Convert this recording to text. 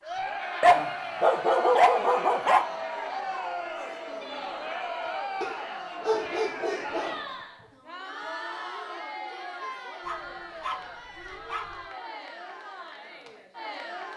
(no speech)